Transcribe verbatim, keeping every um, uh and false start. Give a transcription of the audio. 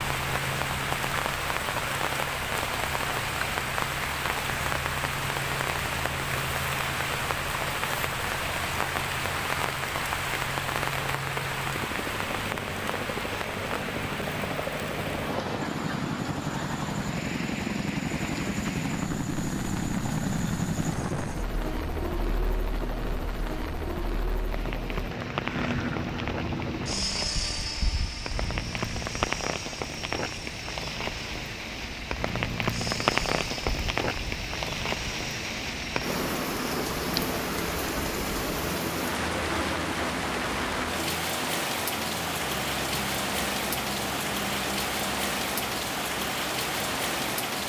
(no speech)